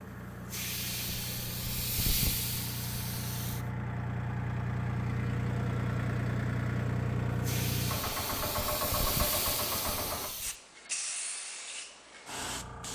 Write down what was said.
(no speech)